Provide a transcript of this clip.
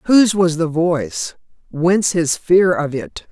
Whose was the voice? Whence his fear of it?